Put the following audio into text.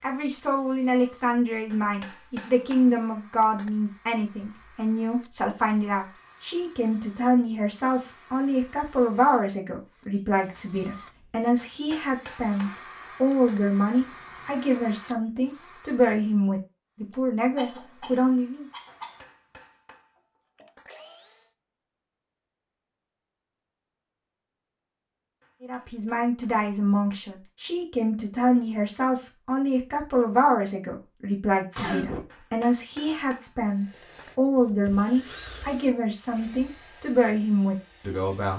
Every soul in Alexandria is mine, if the kingdom of God means anything, and you shall find it out." "She came to tell me herself only a couple of hours ago," replied Subida, "and as he had spent all their money, I gave her something to bury him with. The poor negress could only weep." "Made up his mind to die as a monk should." "She came to tell me herself only a couple of hours ago," replied Subida, "and as he had spent all their money, I gave her something to bury him with." To go about